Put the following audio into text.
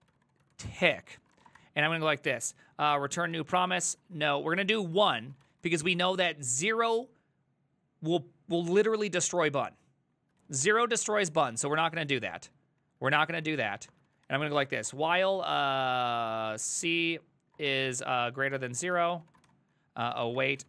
tick. And I'm going to go like this. Return new promise. No, we're going to do 1 because we know that 0 will literally destroy bun. 0 destroys bun, so we're not going to do that. We're not going to do that. And I'm going to go like this. While C is greater than 0, await